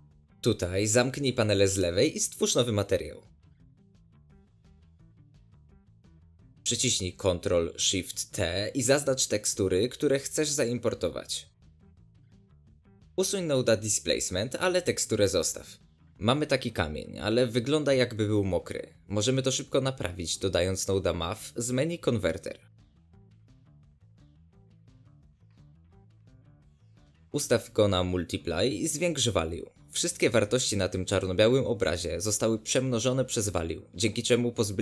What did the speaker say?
Tutaj zamknij panele z lewej i stwórz nowy materiał. Przyciśnij Ctrl+Shift+T i zaznacz tekstury, które chcesz zaimportować. Usuń Node Displacement, ale teksturę zostaw. Mamy taki kamień, ale wygląda jakby był mokry. Możemy to szybko naprawić, dodając Node'a Math z menu Converter. Ustaw go na Multiply i zwiększ Value. Wszystkie wartości na tym czarno-białym obrazie zostały przemnożone przez value, dzięki czemu pozbyliśmy